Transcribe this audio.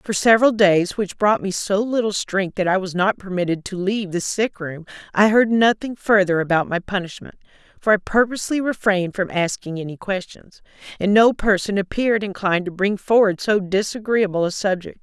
For several days, which brought me so little strength that I was not permitted to leave the sick room, I heard nothing further about my punishment, for I purposely refrained from asking any questions, and no person appeared inclined to bring forward so disagreeable a subject.